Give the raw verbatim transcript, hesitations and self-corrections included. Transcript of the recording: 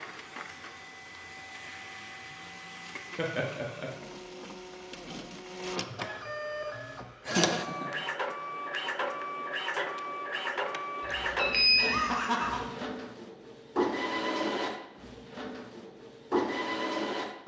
(no speech)